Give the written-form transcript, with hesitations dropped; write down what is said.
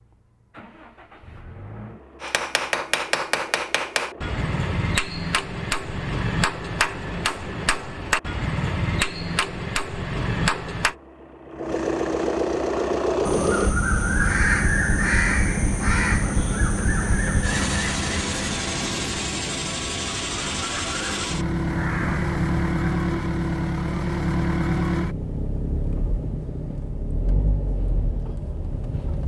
(no speech)